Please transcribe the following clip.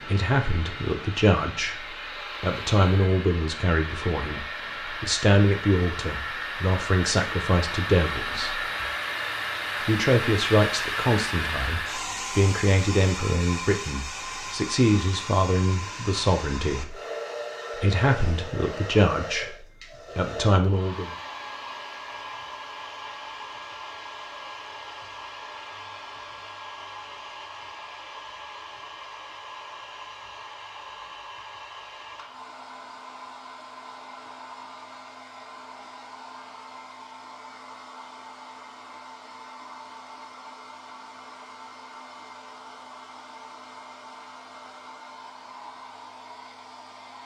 It happened that the judge, at the time when Alban was carried before him, was standing at the altar and offering sacrifice to devils. Eutropius writes that Constantine, being created emperor in Britain, succeeded his father in the sovereignty. It happened that the judge, at the time when Alban...